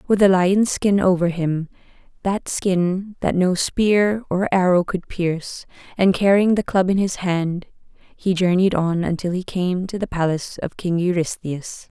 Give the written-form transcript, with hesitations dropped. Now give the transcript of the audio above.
with a lion's skin over him, that skin that no spear or arrow could pierce, and carrying the club in his hand, he journeyed on until he came to the palace of King Eurystheus.